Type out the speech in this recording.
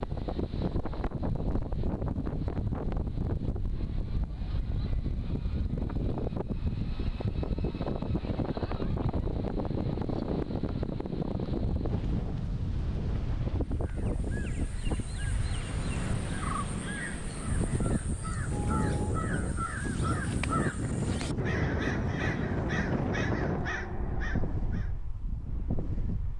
(no speech)